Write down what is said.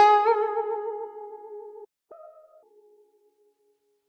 (no speech)